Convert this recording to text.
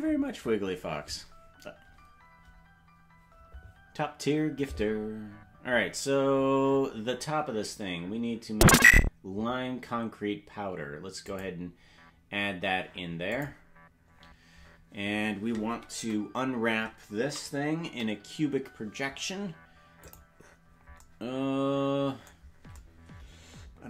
Very much, Wiggly Fox. Top tier gifter. Alright, so the top of this thing, we need to make lime concrete powder. Let's go ahead and add that in there. And we want to unwrap this thing in a cubic projection. I